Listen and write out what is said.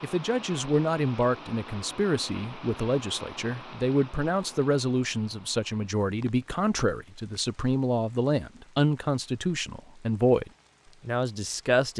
If the judges were not embarked in a conspiracy with the legislature, they would pronounce the resolutions of such a majority to be contrary to the supreme law of the land, unconstitutional, and void. And I was disgusted